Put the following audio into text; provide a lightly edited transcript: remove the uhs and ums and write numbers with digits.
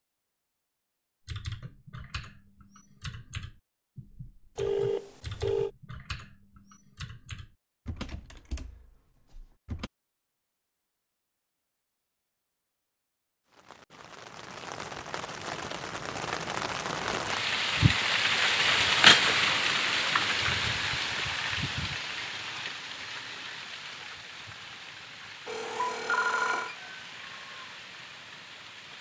(no speech)